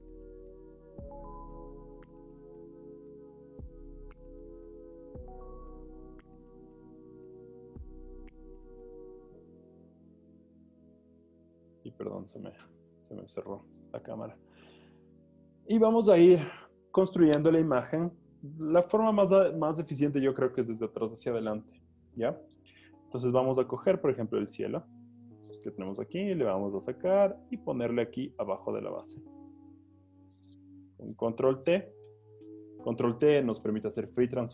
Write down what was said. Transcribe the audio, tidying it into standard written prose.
Y perdón, se me cerró la cámara. Y vamos a ir construyendo la imagen. La forma más eficiente yo creo que es desde atrás hacia adelante, ¿ya? Entonces vamos a coger, por ejemplo, el cielo que tenemos aquí, le vamos a sacar y ponerle aquí abajo de la base. Con Control T. Control T nos permite hacer Free Transform.